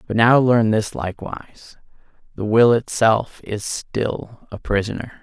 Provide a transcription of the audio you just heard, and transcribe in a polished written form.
But now learn this likewise. The will itself is still a prisoner.